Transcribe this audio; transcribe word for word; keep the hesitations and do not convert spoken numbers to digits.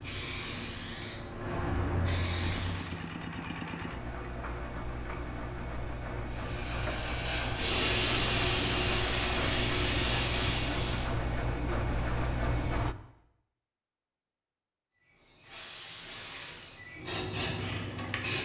(no speech)